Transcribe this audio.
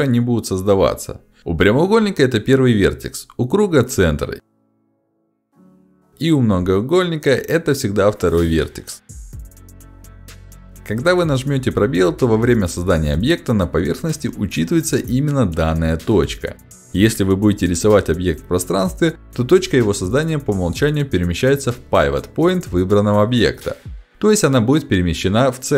они будут создаваться. У прямоугольника это первый вертекс, у круга центр. И у многоугольника это всегда второй вертекс. Когда вы нажмете пробел, то во время создания объекта на поверхности учитывается именно данная точка. Если вы будете рисовать объект в пространстве, то точка его создания по умолчанию перемещается в pivot point выбранного объекта. То есть она будет перемещена в центр.